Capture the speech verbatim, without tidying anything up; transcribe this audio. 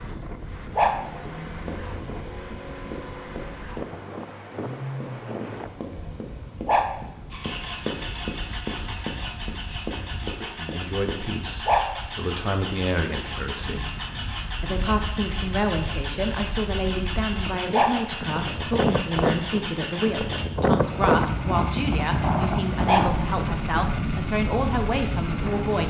I enjoyed peace, till the time of the Aryan heresy. As I passed Kingston railway station, I saw the lady standing by a big motor car talking to the man seated at the wheel. Thomas grasped, while Julia, who seemed unable to help herself, had thrown all her weight on the poor boy